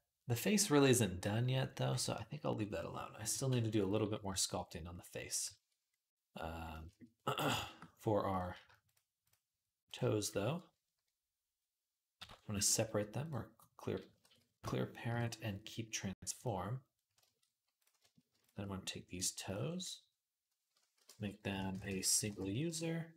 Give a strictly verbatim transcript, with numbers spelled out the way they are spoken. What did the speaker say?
The face really isn't done yet though, so I think I'll leave that alone. I still need to do a little bit more sculpting on the face. Um, for our toes though, I'm going to separate them or clear, clear parent and keep transform. Then I'm going to take these toes, make them a single user,